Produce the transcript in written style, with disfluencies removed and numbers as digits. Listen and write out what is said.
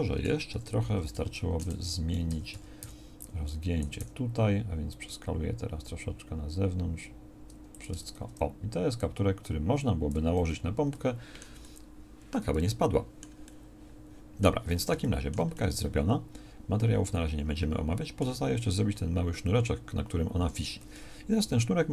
Może jeszcze trochę wystarczyłoby zmienić rozgięcie tutaj, a więc przeskaluję teraz troszeczkę na zewnątrz. Wszystko. O, i to jest kapturek, który można byłoby nałożyć na bombkę, tak aby nie spadła. Dobra, więc w takim razie bombka jest zrobiona. Materiałów na razie nie będziemy omawiać. Pozostaje jeszcze zrobić ten mały sznureczek, na którym ona wisi. I teraz ten sznurek